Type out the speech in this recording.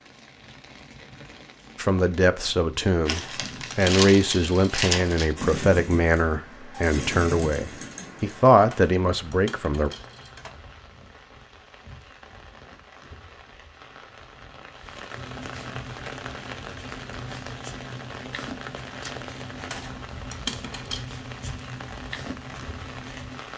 from the depths of a tomb, and raised his limp hand in a prophetic manner and turned away. He thought that he must break from the